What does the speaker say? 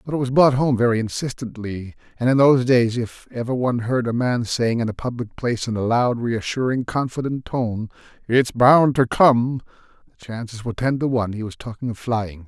But it was brought home very insistently, and in those days if ever one heard a man saying in a public place in a loud, reassuring, confident tone, "It's bound to come," the chances were 10 to 1 he was talking of flying.